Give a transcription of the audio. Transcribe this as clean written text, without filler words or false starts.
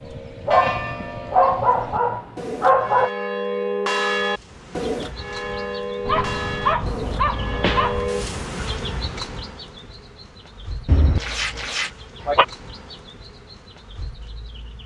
(no speech)